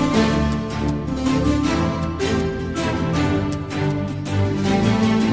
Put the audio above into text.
(no speech)